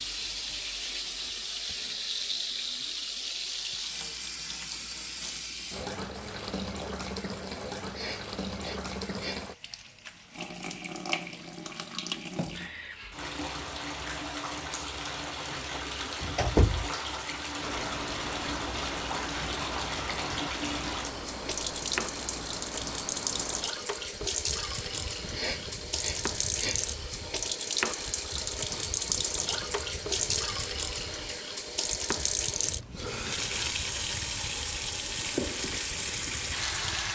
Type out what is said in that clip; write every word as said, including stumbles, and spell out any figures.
(no speech)